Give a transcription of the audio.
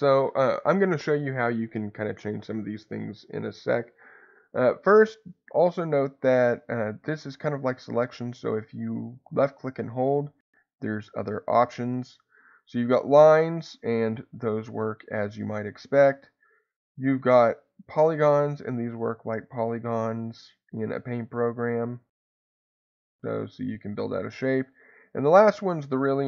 So I'm going to show you how you can kind of change some of these things in a sec. First, also note that this is kind of like selection, so if you left click and hold, there's other options. So you've got lines, and those work as you might expect. You've got polygons, and these work like polygons in a paint program. So you can build out a shape. And the last one's the really